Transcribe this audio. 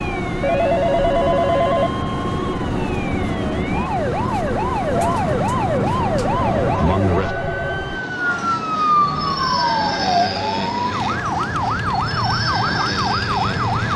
Among the rest.